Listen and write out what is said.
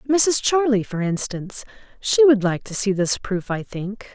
Mrs. Charlie, for instance. She would like to see this proof, I think.